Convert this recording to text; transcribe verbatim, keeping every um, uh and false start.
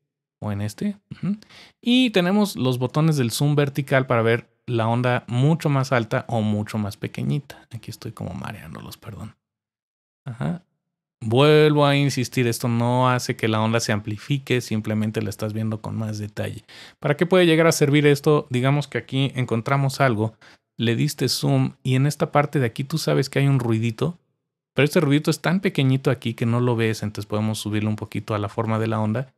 o en este. Uh-huh. Y tenemos los botones del zoom vertical para ver la onda mucho más alta o mucho más pequeñita. Aquí estoy como mareándolos, perdón. Ajá. Vuelvo a insistir, esto no hace que la onda se amplifique, simplemente la estás viendo con más detalle. ¿Para qué puede llegar a servir esto? Digamos que aquí encontramos algo, le diste zoom y en esta parte de aquí tú sabes que hay un ruidito, pero este ruidito es tan pequeñito aquí que no lo ves, entonces podemos subirle un poquito a la forma de la onda